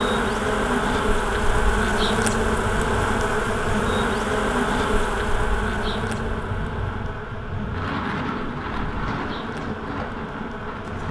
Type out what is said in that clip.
(no speech)